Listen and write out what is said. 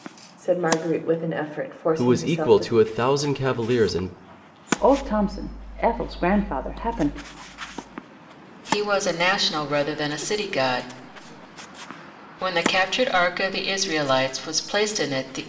said Marguerite with an effort, who was equal to 1,000 cavaliers and... Old Thompson, Ethel's grandfather, happened. He was a national rather than a city god. When the captured Ark of the Israelites was placed in it, the